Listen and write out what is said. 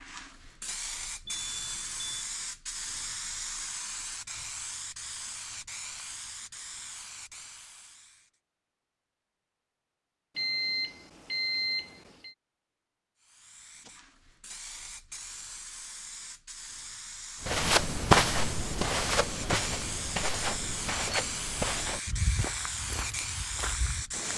(no speech)